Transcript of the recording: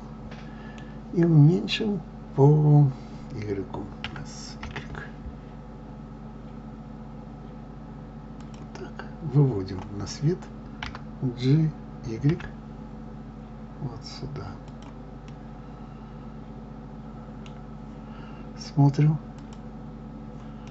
и уменьшим по y плюс y. Так, выводим на свет g, y вот сюда. Смотрим.